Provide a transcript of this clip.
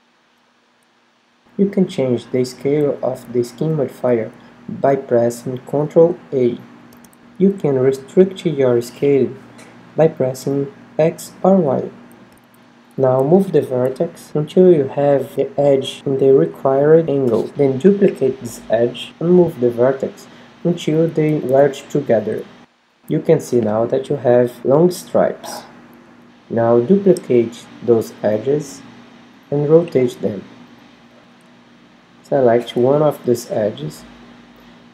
You can change the scale of the skin modifier by pressing Ctrl-A. You can restrict your scale by pressing X or Y. Now move the vertex until you have the edge in the required angle. Then duplicate this edge and move the vertex until they merge together. You can see now that you have long stripes. Now duplicate those edges and rotate them. Select one of these edges